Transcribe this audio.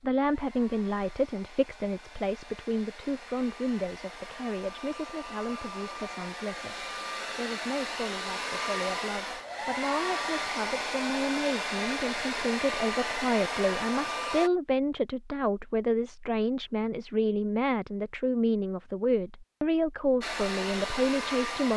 The lamp having been lighted and fixed in its place between the two front windows of the carriage, Mrs. McAllen produced her son's letter. There was no folly like the folly of love, but now I have recovered from my amazement and can think it over quietly. I must still venture to doubt whether this strange man is really mad in the true meaning of the word. The real cause for me in the pony chase tomorrow